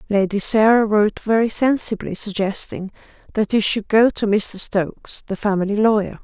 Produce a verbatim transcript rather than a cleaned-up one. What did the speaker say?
Lady Sarah wrote very sensibly, suggesting that you should go to Mister Stokes, the family lawyer.